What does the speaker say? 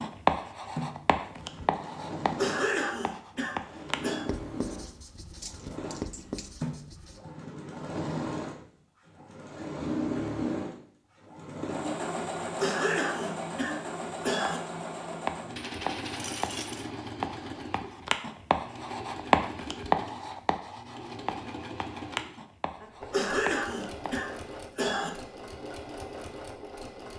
(no speech)